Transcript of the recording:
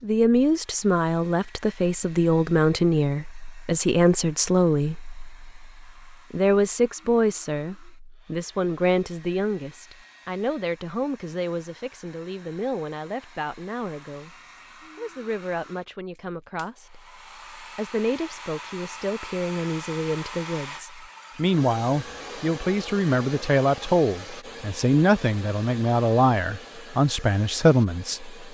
The amused smile left the face of the old mountaineer as he answered slowly. "There was 6 boys, sir. This one Grant is the youngest. I know they're to home 'cause they was a-fixin' to leave the mill when I left 'bout an hour ago. Was the river up much when you come acrost?" As the native spoke he was still peering uneasily into the woods. "Meanwhile, you'll please to remember the tale I've told, and say nothing that'll make me out a liar, on Spanish settlements.